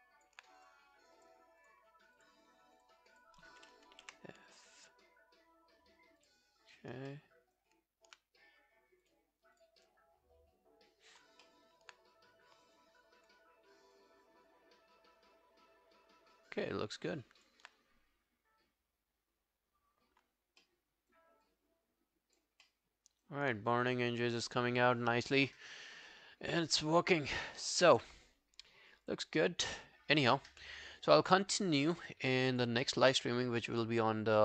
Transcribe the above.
Okay. Okay, it looks good. Alright, Burning Angels is coming out nicely. And it's working. So, looks good. Anyhow, so I'll continue in the next live streaming, which will be on the